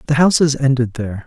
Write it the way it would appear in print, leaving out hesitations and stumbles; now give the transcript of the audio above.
The houses ended there.